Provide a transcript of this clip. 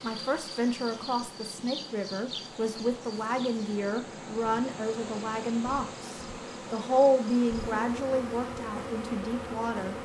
My first venture across the Snake River was with the wagon gear run over the wagon box, the hole being gradually worked out into deep water